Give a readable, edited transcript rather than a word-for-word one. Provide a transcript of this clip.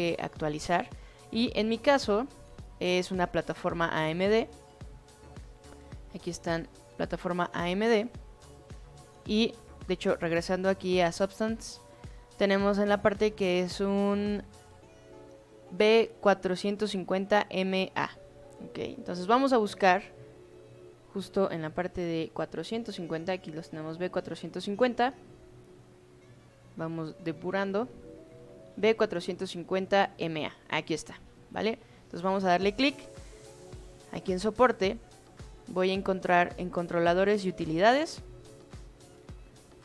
que actualizar. Y en mi caso es una plataforma AMD. Aquí están, plataforma AMD. Y de hecho, regresando aquí a Substance, tenemos en la parte que es un B450MA. Ok, entonces vamos a buscar justo en la parte de 450. Aquí los tenemos, B450. Vamos depurando. B450MA. Aquí está, ¿vale? Entonces vamos a darle clic. Aquí en soporte voy a encontrar en controladores y utilidades.